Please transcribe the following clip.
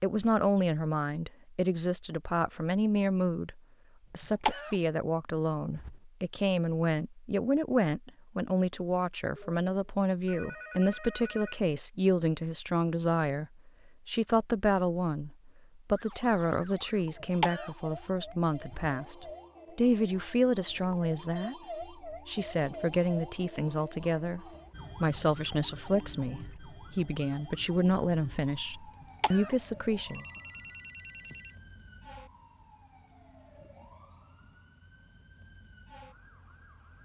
It was not only in her mind. It existed apart from any mere mood, a separate fear that walked alone. It came and went, yet when it went only to watch her from another point of view. In this particular case, yielding to his strong desire, she thought the battle won. But the terror of the trees came back before the first month had passed. "David, you feel it as strongly as that?" she said, forgetting the tea things altogether. "My selfishness afflicts me," he began, but she would not let him finish. Mucus secretion.